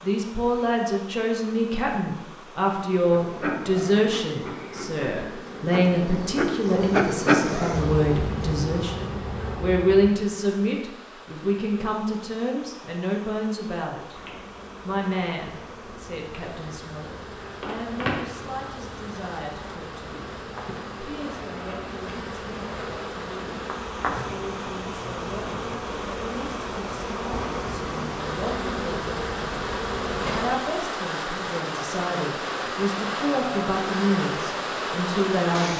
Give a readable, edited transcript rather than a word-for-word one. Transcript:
These poor lads have chosen me captain, after your desertion, sir," laying a particular emphasis upon the word desertion. "We're willing to submit, if we can come to terms, and no bones about it." "My man," said Captain Smollett, "I have not the slightest desire to talk to you." Pierce directed his head towards the stalwart Sir Roger, who must have expired soon for want of further attention. But our best hope, he then decided, was to call off the buccaneers until they either